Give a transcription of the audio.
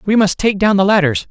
We must take down the ladders.